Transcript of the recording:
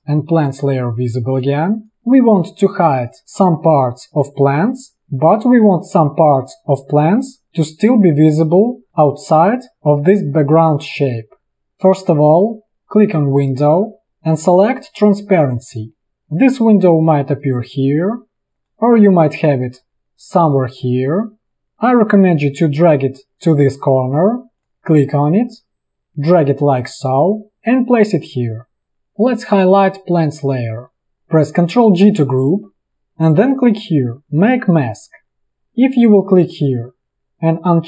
and plants layer visible again. We want to hide some parts of plants, but we want some parts of plants to still be visible outside of this background shape. First of all, click on Window and select Transparency. This window might appear here, or you might have it somewhere here. I recommend you to drag it to this corner, click on it, drag it like so, and place it here. Let's highlight Plants layer. Press Ctrl G to group, and then click here, Make Mask. If you will click here and uncheck